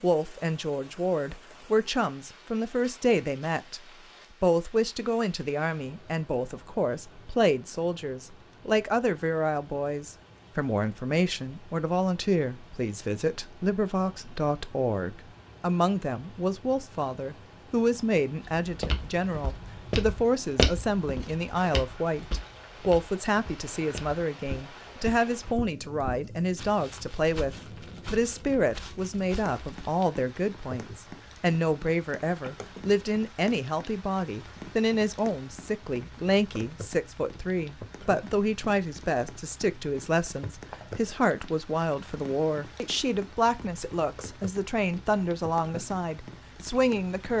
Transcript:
Wolfe and George Ward were chums from the first day they met. Both wished to go into the army, and both, of course, played soldiers, like other virile boys. For more information or to volunteer, please visit LibriVox.org. Among them was Wolfe's father, who was made an adjutant general to the forces assembling in the Isle of Wight. Wolfe was happy to see his mother again, to have his pony to ride and his dogs to play with. But his spirit was made up of all their good points, and no braver ever lived in any healthy body than in his own sickly, lanky 6'3". But though he tried his best to stick to his lessons, his heart was wild for the war. A sheet of blackness it looks as the train thunders along the side, swinging the curve